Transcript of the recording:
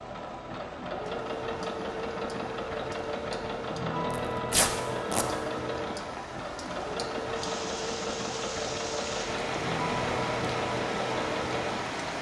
(no speech)